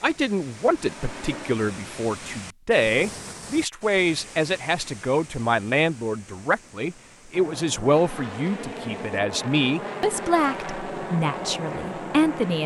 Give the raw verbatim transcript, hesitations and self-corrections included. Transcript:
I didn't want it particular before today. Leastways, as it has to go to my landlord directly, it was as well for you to keep it as me. It was blacked, naturally. Anthony